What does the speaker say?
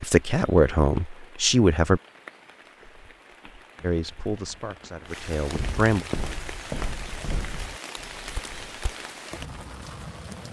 If the cat were at home, she would have her berries pull the sparks out of her tail with bramble.